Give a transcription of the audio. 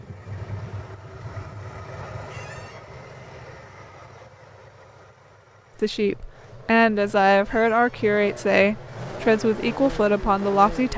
The sheep, and as I have heard our curate say, treads with equal foot upon the lofty